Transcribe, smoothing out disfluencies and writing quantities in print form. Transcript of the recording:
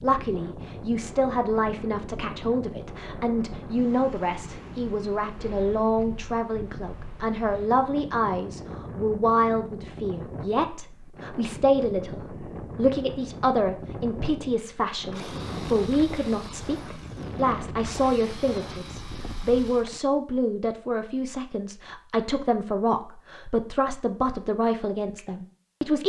Luckily, you still had life enough to catch hold of it, and you know the rest. He was wrapped in a long traveling cloak, and her lovely eyes were wild with fear. Yet, we stayed a little, looking at each other in piteous fashion, for we could not speak. Last, I saw your fingertips. They were so blue that for a few seconds I took them for rock, but thrust the butt of the rifle against them. It was